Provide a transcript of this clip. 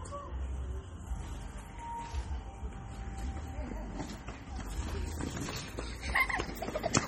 (no speech)